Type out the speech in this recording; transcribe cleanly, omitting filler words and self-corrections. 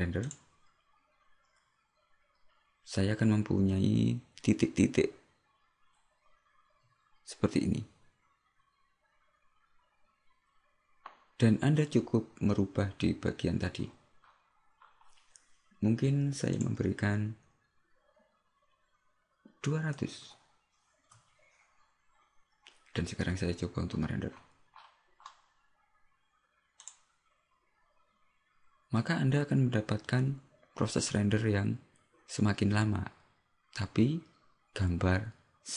render, saya akan mempunyai titik-titik seperti ini. Dan Anda cukup merubah di bagian tadi. Mungkin saya memberikan 200. Dan sekarang saya coba untuk merender. Maka Anda akan mendapatkan proses render yang semakin lama, tapi gambar